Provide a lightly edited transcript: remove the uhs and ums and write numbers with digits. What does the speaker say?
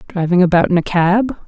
Driving about in a cab?